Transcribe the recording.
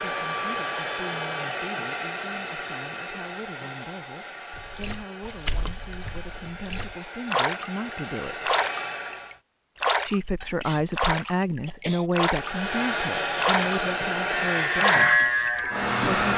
The computer is being more booty is then the same as how little one does it, then how little one sees what a contemptible thing it is not to do it. She fixed her eyes upon Agnes in a way that confused her and made her cast hers down. So she